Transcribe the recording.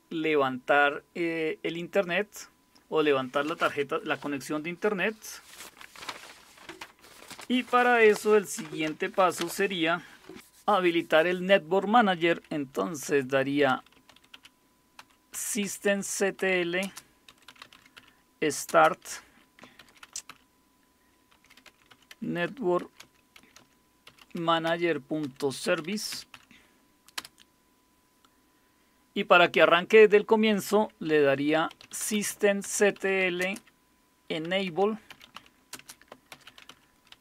levantar el internet o levantar la conexión de internet. Y para eso el siguiente paso sería habilitar el Network Manager. Entonces daría systemctl start network manager.service, y para que arranque desde el comienzo le daría systemctl enable